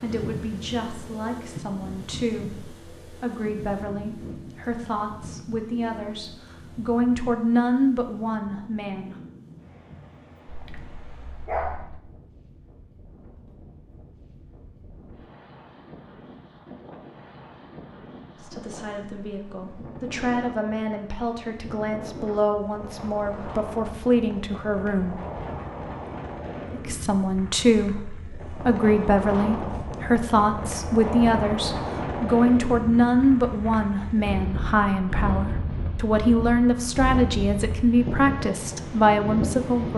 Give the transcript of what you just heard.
And it would be just like someone, too, agreed Beverly, her thoughts, with the others, going toward none but one man. To the side of the vehicle. The tread of a man impelled her to glance below once more before fleeting to her room. Like someone, too, agreed Beverly, her thoughts, with the others, going toward none but one man high in power, to what he learned of strategy as it can be practiced by a whimsical girl.